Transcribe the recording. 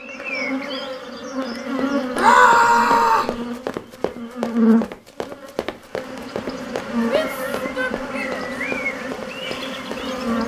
(no speech)